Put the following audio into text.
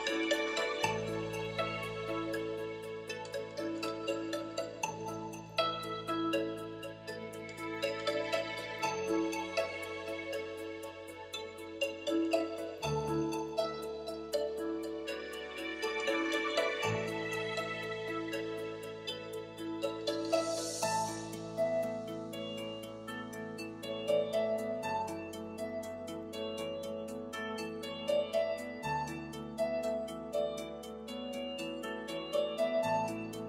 (no speech)